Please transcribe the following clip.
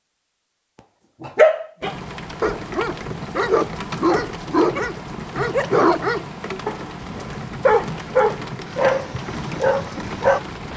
(no speech)